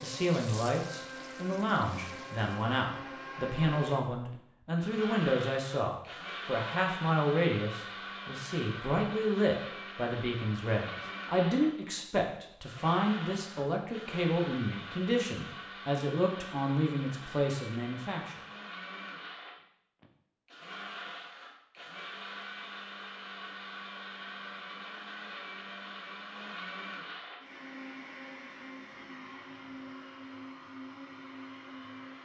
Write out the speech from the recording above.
The ceiling lights in the lounge then went out. The panels opened, and through the windows I saw, for a half-mile radius, the sea brightly lit by the beacon's rays. I didn't expect to find this electric cable in mint condition, as it looked on leaving its place of manufacture.